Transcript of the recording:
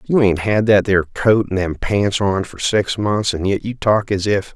You ain't had that there coat and them pants on for 6 months, and yet you talk as if